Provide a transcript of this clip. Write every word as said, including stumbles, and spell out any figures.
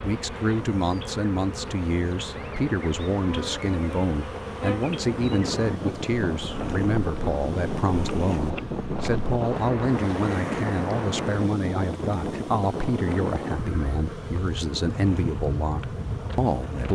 Weeks grew to months and months to years. Peter was worn to skin and bone, and once he even said with tears, "Remember, Paul, that promised loan." Said Paul, "I'll lend you when I can all the spare money I have got." Ah, Peter, you're a happy man. Yours is an enviable lot. Paul,